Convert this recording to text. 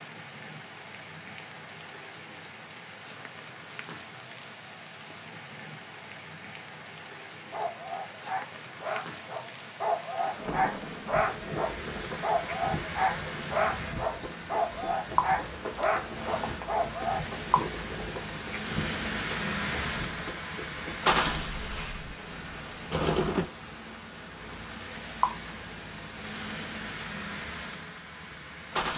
(no speech)